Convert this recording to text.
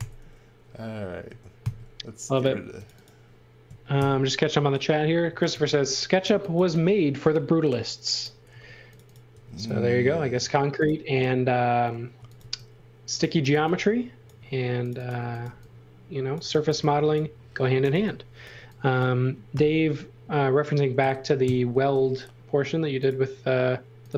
All right. Let's love it. Just catching up on the chat here. Christopher says SketchUp was made for the brutalists. So there you go. I guess concrete and sticky geometry and you know, surface modeling go hand in hand. Dave, referencing back to the weld portion that you did with the